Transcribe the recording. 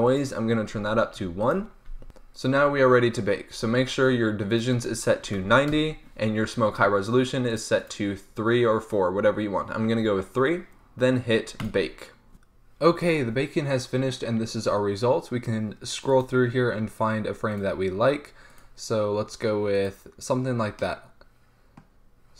noise, I'm going to turn that up to 1. So now we are ready to bake. So make sure your divisions is set to 90 and your smoke high resolution is set to 3 or 4, whatever you want. I'm going to go with 3, then hit bake. Okay, the baking has finished and this is our results. We can scroll through here and find a frame that we like. So let's go with something like that.